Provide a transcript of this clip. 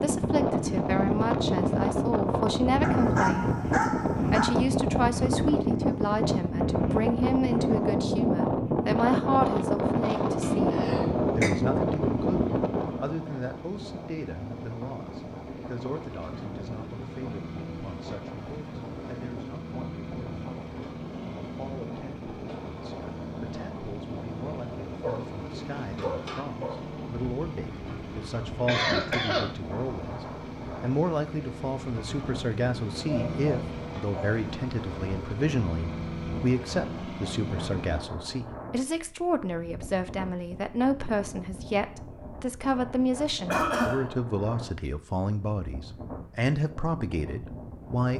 This afflicted her very much, as I thought, for she never complained, and she used to try so sweetly to oblige him and to bring him into a good humour, that my heart has often ached to see her. There is nothing to conclude, other than that hosts of data have been lost, because orthodoxy does not look favorably upon such reports, and there is not one report of a fall of tentacles. The tentacles would be more likely to fall from the sky than from little or big, if such falls be attributed to whirlwinds, and more likely to fall from the Super Sargasso Sea if, though very tentatively and provisionally, we accept the Super Sargasso Sea. It is extraordinary, observed Emily, that no person has yet discovered the musician. The relative velocity of falling bodies, and have propagated, why,